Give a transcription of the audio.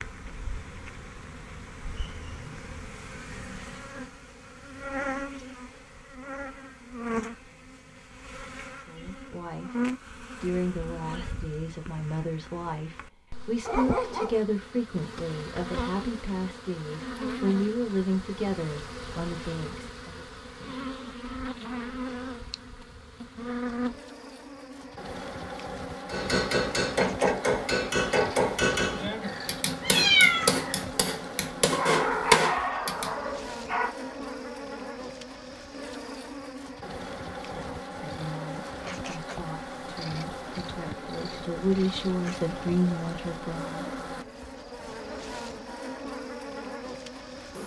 During the last days of my mother's life, we spoke together frequently of the happy past days when we were living together on the banks. The woody shores of green water broad.